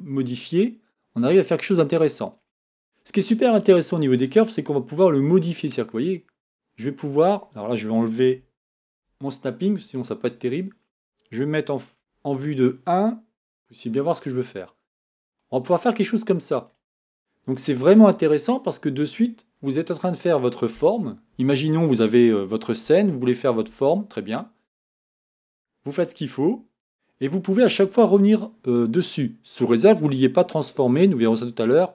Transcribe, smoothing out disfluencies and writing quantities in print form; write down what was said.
modifier, on arrive à faire quelque chose d'intéressant. Ce qui est super intéressant au niveau des curves, c'est qu'on va pouvoir le modifier. C'est-à-dire que vous voyez, je vais pouvoir, alors là je vais enlever mon snapping, sinon ça va pas être terrible. Je vais mettre en vue de 1, vous puissiez bien voir ce que je veux faire. On va pouvoir faire quelque chose comme ça. Donc c'est vraiment intéressant parce que de suite, vous êtes en train de faire votre forme. Imaginons vous avez votre scène, vous voulez faire votre forme, très bien. Vous faites ce qu'il faut. Et vous pouvez à chaque fois revenir dessus. Sous réserve, vous ne l'ayez pas transformé, nous verrons ça tout à l'heure.